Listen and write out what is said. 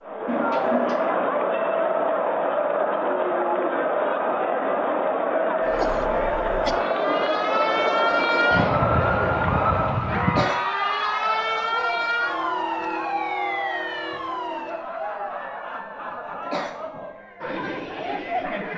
(no speech)